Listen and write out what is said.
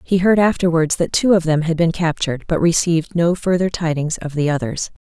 He heard afterwards that 2 of them had been captured but received no further tidings of the others.